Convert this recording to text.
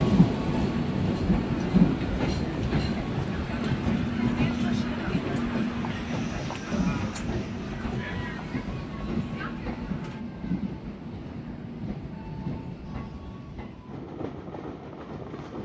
(no speech)